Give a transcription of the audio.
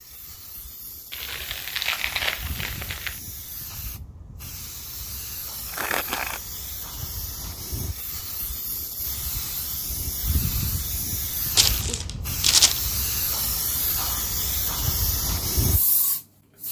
(no speech)